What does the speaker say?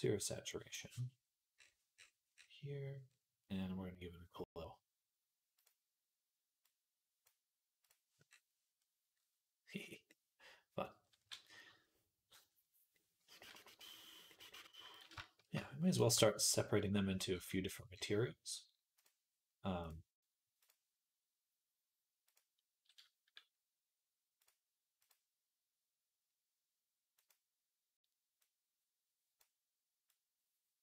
zero saturation here, and we're going to give it a glow. Fun. Yeah, we might as well start separating them into a few different materials.